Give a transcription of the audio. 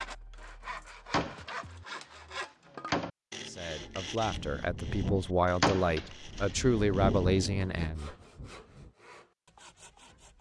Said of laughter at the people's wild delight, a truly Rabelaisian end.